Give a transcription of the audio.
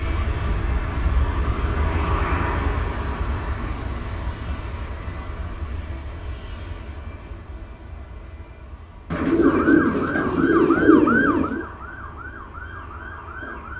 (no speech)